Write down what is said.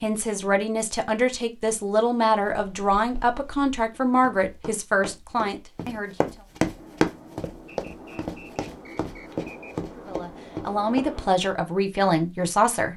hence his readiness to undertake this little matter of drawing up a contract for Margaret, his first client. I heard you tell me. Allow me the pleasure of refilling your saucer.